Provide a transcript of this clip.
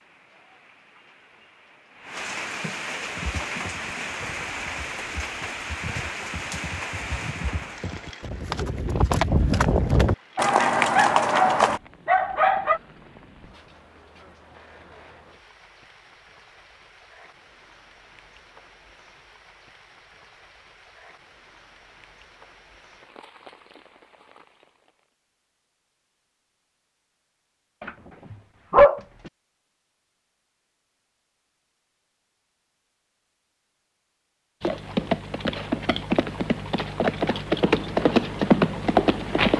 (no speech)